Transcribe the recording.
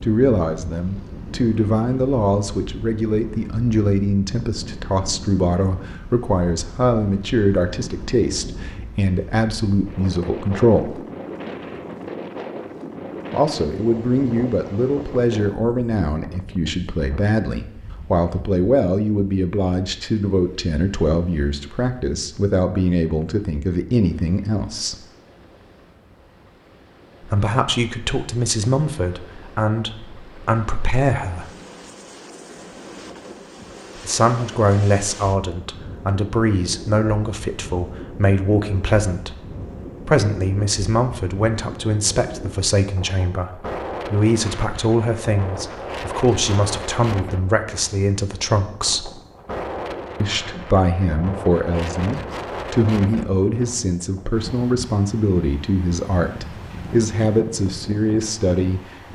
to realize them, to divine the laws which regulate the undulating, tempest-tossed rubato requires highly matured artistic taste and absolute musical control. Also, it would bring you but little pleasure or renown if you should play badly, while to play well you would be obliged to devote 10 or 12 years to practice without being able to think of anything else. And perhaps you could talk to Mrs. Mumford and prepare her. The sun had grown less ardent, and a breeze, no longer fitful, made walking pleasant. Presently Mrs. Mumford went up to inspect the forsaken chamber. Louise had packed all her things. Of course she must have tumbled them recklessly into the trunks. Wished by him for Elsie, to whom he owed his sense of personal responsibility to his art, his habits of serious study,